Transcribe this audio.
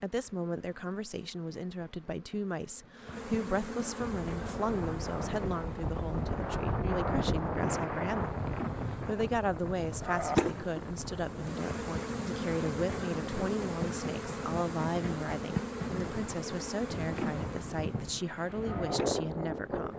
At this moment their conversation was interrupted by 2 mice, who, breathless from running, flung themselves headlong through the hole into the tree, nearly crushing the grasshopper and the monkey, though they got out of the way as fast as they could and stood up in a dark corner. He carried a whip made of 20 long snakes, all alive and writhing, and the princess was so terrified at the sight that she heartily wished she had never come.